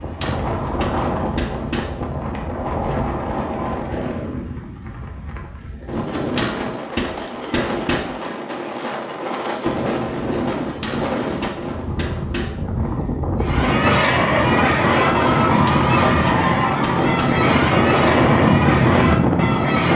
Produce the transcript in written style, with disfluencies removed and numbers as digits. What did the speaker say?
(no speech)